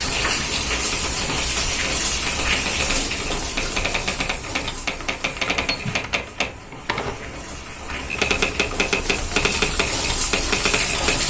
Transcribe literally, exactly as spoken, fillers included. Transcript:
(no speech)